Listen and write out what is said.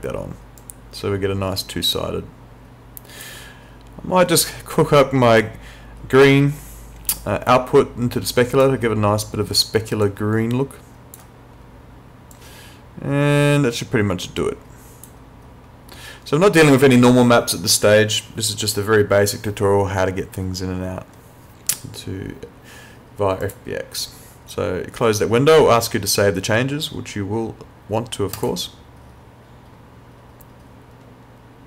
that on. So we get a nice two-sided. I might just cook up my green output into the specular to give it a nice bit of a specular green look. And that should pretty much do it. So I'm not dealing with any normal maps at this stage. This is just a very basic tutorial how to get things in and out via FBX. So you close that window, it'll ask you to save the changes, which you will want to, of course.